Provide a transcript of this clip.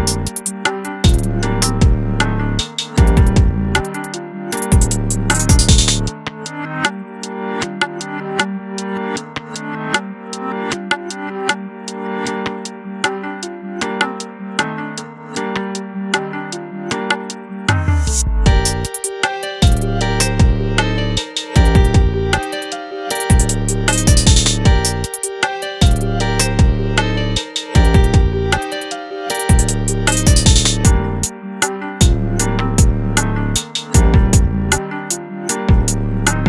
(no speech)